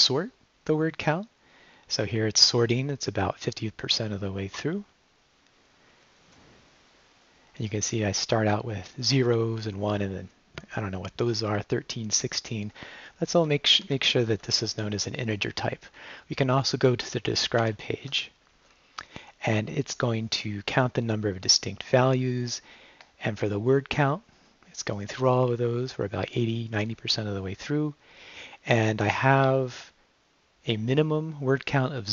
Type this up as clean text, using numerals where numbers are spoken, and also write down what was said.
sort the word count. So here it's sorting, it's about 50% of the way through. And you can see I start out with 0s and 1, and then I don't know what those are, 13, 16. Let's all make sure that this is known as an integer type. We can also go to the describe page, and it's going to count the number of distinct values. And for the word count, it's going through all of those. We're about 80, 90% of the way through. And I have a minimum word count of